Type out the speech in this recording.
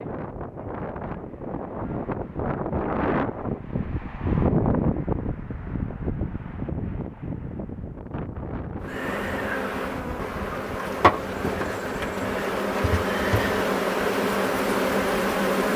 (no speech)